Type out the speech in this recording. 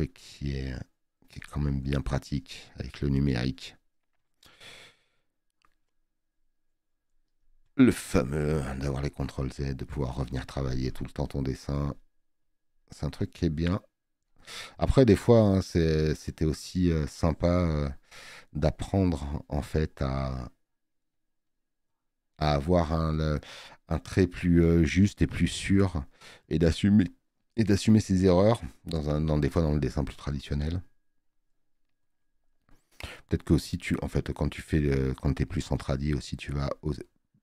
qui est quand même bien pratique avec le numérique. Le fameux d'avoir les CTRL-Z, de pouvoir revenir travailler tout le temps ton dessin. C'est un truc qui est bien. Après, des fois, hein, c'était aussi sympa d'apprendre en fait à avoir un trait plus juste et plus sûr et d'assumer ses erreurs des fois dans le dessin plus traditionnel. Peut-être que aussi quand tu es plus en tradi aussi, tu vas